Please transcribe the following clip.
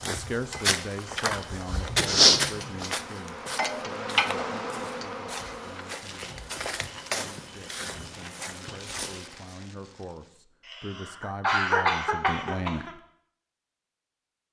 Scarcely a day saw beyond the forest of Brittany plowing her course through the sky blue waters of the Atlantic.